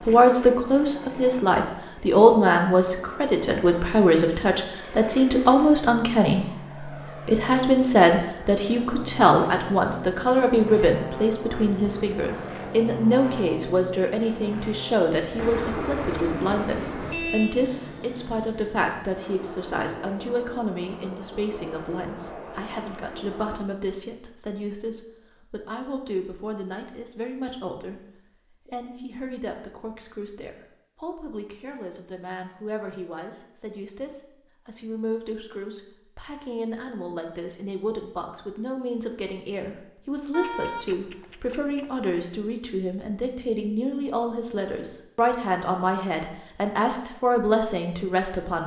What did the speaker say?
Towards the close of his life, the old man was credited with powers of touch that seemed almost uncanny. It has been said that he could tell at once the color of a ribbon placed between his fingers. In no case was there anything to show that he was afflicted with blindness, and this in spite of the fact that he exercised undue economy in the spacing of lines. "I haven't got to the bottom of this yet," said Eustace, "but I will do before the night is very much older." And he hurried up the corkscrew stair. "Palpably careless of the man, whoever he was," said Eustace, as he removed the screws. "Packing an animal like this in a wooden box with no means of getting air." He was listless too, preferring others to read to him and dictating nearly all his letters. Right hand on my head, and asked for a blessing to rest upon